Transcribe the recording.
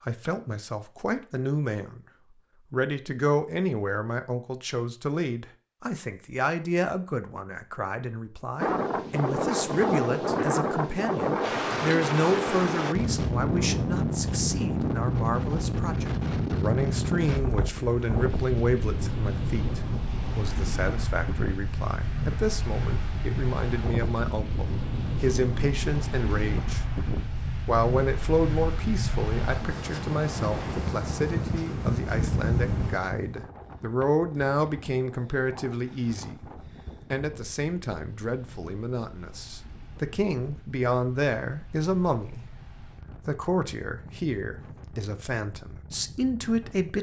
I felt myself quite a new man, ready to go anywhere my uncle chose to lead. "I think the idea a good one," I cried in reply. "And with this rivulet as a companion, there is no further reason why we should not succeed in our marvelous project." The running stream, which flowed in rippling wavelets at my feet, was the satisfactory reply. At this moment it reminded me of my uncle, his impatience and rage, while when it flowed more peacefully I pictured to myself the placidity of the Icelandic guide. The road now became comparatively easy, and at the same time dreadfully monotonous. The king, beyond there, is a mummy. The courtier, here, is a phantom. "Into it a bit